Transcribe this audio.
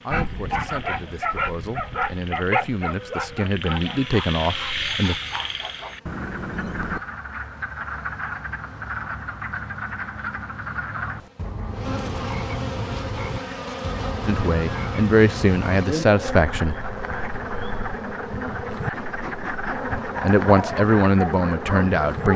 I, of course, assented to this proposal, and in a very few minutes the skin had been neatly taken off, and the... way, and very soon I had the satisfaction. And at once everyone in the boma turned out,